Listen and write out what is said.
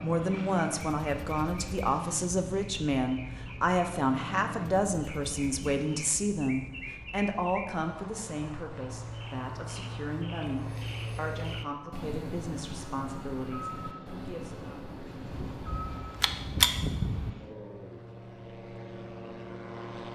More than once, when I have gone into the offices of rich men, I have found 6 persons waiting to see them, and all come for the same purpose, that of securing money, large and complicated business responsibilities.